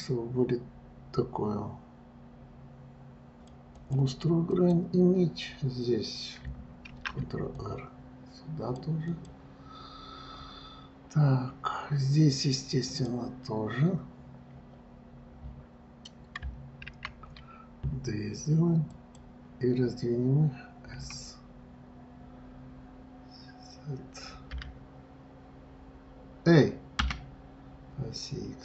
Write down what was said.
свободит такое. Острую грань иметь. Здесь Ctrl-R. Сюда тоже. Так, здесь, естественно, тоже. D сделаем. И раздвинем их. S. Z. Эй! Оси X.